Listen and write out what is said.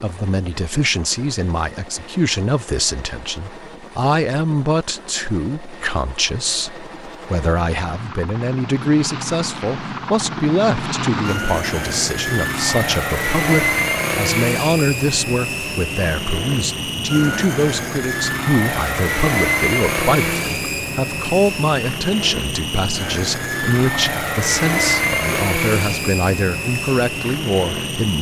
of the many deficiencies in my execution of this intention, I am but too conscious. Whether I have been in any degree successful must be left to the impartial decision of such of the public as may honor this work with their perusal, due to those critics who, either publicly or privately, have called my attention to passages in which the sense of the author has been either incorrectly or in